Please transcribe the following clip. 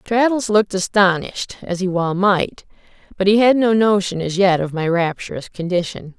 Traddles looked astonished, as he well might, but he had no notion as yet of my rapturous condition.